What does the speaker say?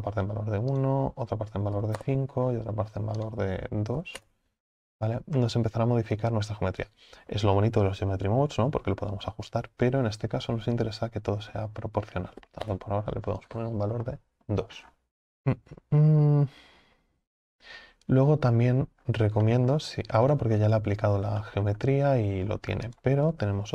parte en valor de 1, otra parte en valor de 5 y otra parte en valor de 2. ¿Vale? Nos empezará a modificar nuestra geometría. Es lo bonito de los Geometry Modes, ¿no? Porque lo podemos ajustar, pero en este caso nos interesa que todo sea proporcional. Por ahora le podemos poner un valor de 2. Luego también recomiendo, ahora porque ya le he aplicado la geometría y lo tiene, pero tenemos